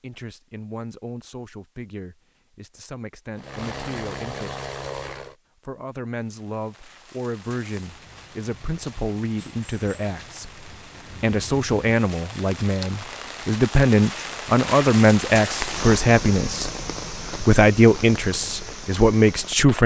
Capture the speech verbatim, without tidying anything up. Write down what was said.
interest in one's own social figure is to some extent a material input. For other men's love or aversion is a principal lead into their acts. And a social animal, like man, is dependent on other men's acts for his happiness, with ideal interests, is what makes true friendship